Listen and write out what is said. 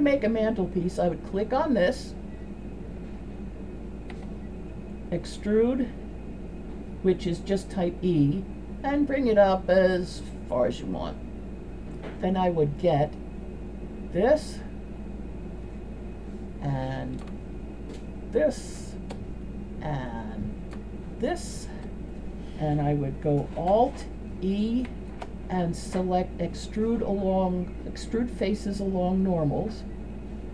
Make a mantelpiece, I would click on this, extrude, which is just type E, and bring it up as far as you want. Then I would get this and this and this, and I would go Alt E and select extrude faces along normals.